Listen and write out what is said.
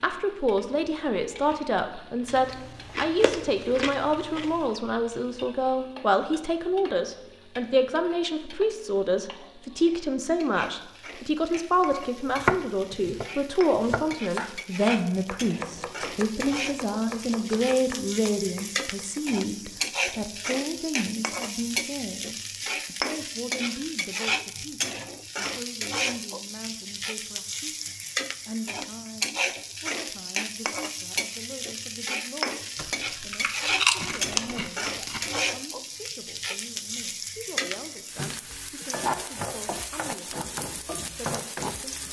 After a pause, Lady Harriet started up and said, "I used to take you as my arbiter of morals when I was a little girl. Well, he's taken orders, and the examination for priest's orders fatigued him so much that he got his father to give him 100 or 2 for a tour on the continent." Then the priest, opening his eyes in a great radiance, perceived that 4 things had been said. The place was indeed the voice of peace, the holy Indian mountain Deparasita, and the time was the time of the supper of the lotus of the good Lord. The next day, the morning was somewhat suitable for you and me. He's not the eldest son, he can act for